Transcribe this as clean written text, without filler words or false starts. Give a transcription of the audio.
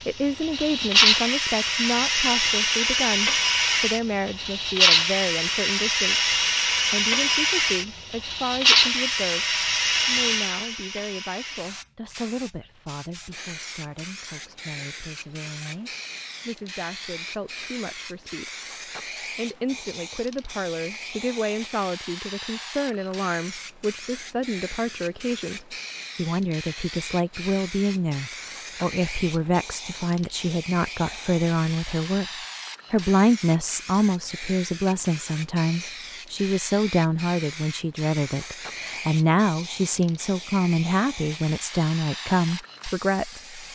It is an engagement in some respects not prosperously begun, for their marriage must be at a very uncertain distance, and even secrecy, as far as it can be observed, may now be very advisable. Just a little bit, Father, before starting, coaxed Mary perseveringly. Mrs. Dashwood felt too much for speech, and instantly quitted the parlor to give way in solitude to the concern and alarm which this sudden departure occasioned. He wondered if he disliked Will being there, or if he were vexed to find that she had not got further on with her work. Her blindness almost appears a blessing sometimes. She was so downhearted when she dreaded it, and now she seemed so calm and happy when its downright come. Regret,